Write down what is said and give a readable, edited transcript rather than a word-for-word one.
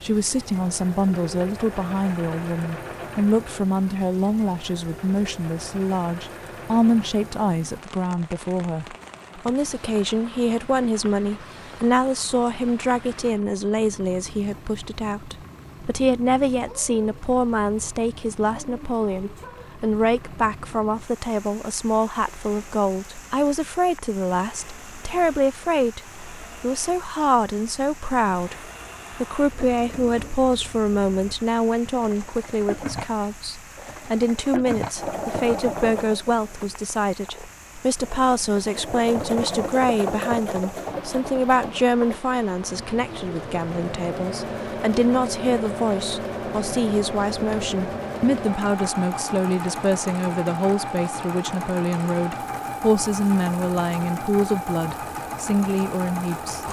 She was sitting on some bundles a little behind the old woman, and looked from under her long lashes with motionless, large, almond-shaped eyes at the ground before her. On this occasion he had won his money, and Alice saw him drag it in as lazily as he had pushed it out. But he had never yet seen a poor man stake his last Napoleon, and rake back from off the table a small hatful of gold. I was afraid to the last, terribly afraid. He was so hard and so proud. The croupier, who had paused for a moment, now went on quickly with his cards, and in 2 minutes the fate of Burgo's wealth was decided. Mr. Parcels explained to Mr. Gray behind them something about German finances connected with gambling tables, and did not hear the voice or see his wife's motion. Amid the powder smoke slowly dispersing over the whole space through which Napoleon rode, horses and men were lying in pools of blood, singly or in heaps.